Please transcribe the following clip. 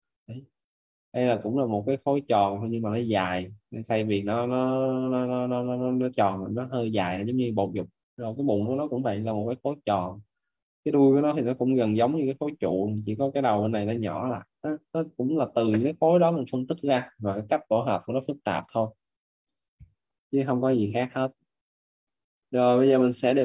Đấy. Đây là cũng là một cái khối tròn thôi nhưng mà nó dài, nên thay vì nó tròn, nó hơi dài, nó giống như bột dục. Rồi cái bụng của nó cũng vậy, là một cái khối tròn. Cái đuôi của nó thì nó cũng gần giống như cái khối trụ, chỉ có cái đầu bên này nó nhỏ lại. Nó cũng là từ những cái khối đó mình phân tích ra, và cái cách tổ hợp của nó phức tạp thôi chứ không có gì khác hết. Rồi bây giờ mình sẽ